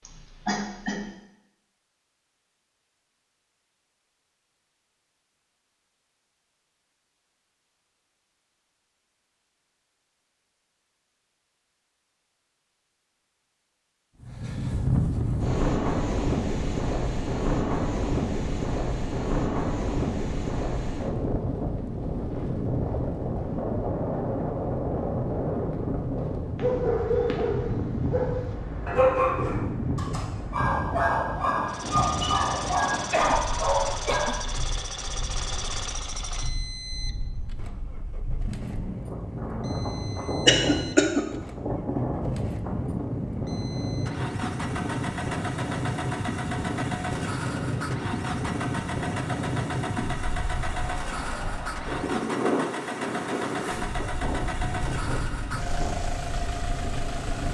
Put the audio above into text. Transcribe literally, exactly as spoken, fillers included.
(no speech)